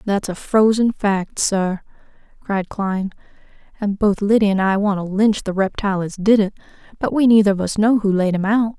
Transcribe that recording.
"That's a frozen fact, sir," cried Klein, "and both Liddy and I want to lynch the reptile as did it, but we neither of us know who laid him out."